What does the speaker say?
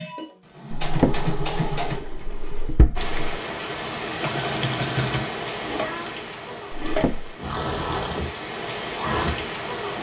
(no speech)